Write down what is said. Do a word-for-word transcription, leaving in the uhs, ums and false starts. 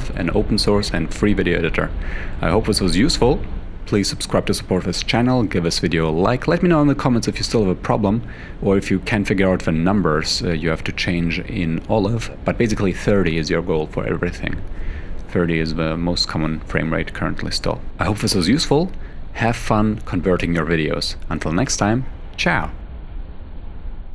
an open source and free video editor. I hope this was useful. Please subscribe to support this channel, give this video a like, let me know in the comments if you still have a problem or if you can figure out the numbers uh, you have to change in Olive, but basically thirty is your goal for everything. thirty is the most common frame rate currently still. I hope this was useful. Have fun converting your videos. Until next time, ciao!